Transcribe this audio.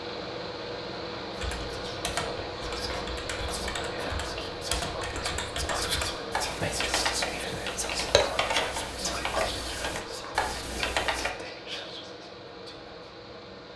(no speech)